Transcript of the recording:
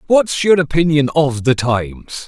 What's your opinion of the times?